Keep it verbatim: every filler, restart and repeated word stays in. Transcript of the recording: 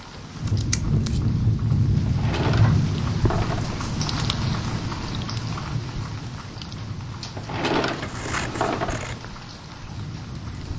(no speech)